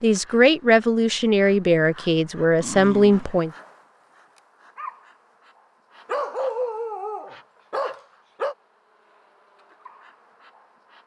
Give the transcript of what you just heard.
These great revolutionary barricades were assembling points.